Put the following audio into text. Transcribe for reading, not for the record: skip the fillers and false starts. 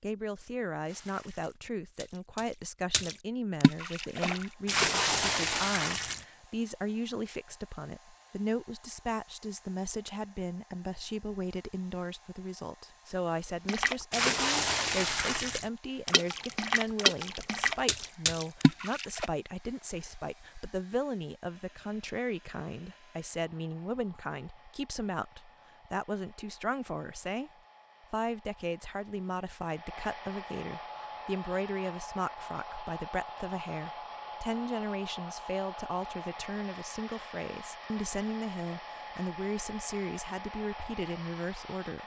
Gabriel theorized, not without truth, that in quiet discussion of any matter within reach of the speaker's eye, these are usually fixed upon it. The note was dispatched as the message had been, and Bathsheba waited indoors for the result. "So I said, Mistress Everdene, there's places empty, and there's gifted men willing, but the spite—no, not the spite, I didn't say spite, but the villainy of the contrary kind, I said, meaning womankind, keeps 'em out. That wasn't too strong for her, say?" 5 decades hardly modified the cut of a gaiter, the embroidery of a smock frock, by the breadth of a hair. 10 generations failed to alter the turn of a single phrase. In descending the hill, and the wearisome series had to be repeated in reverse order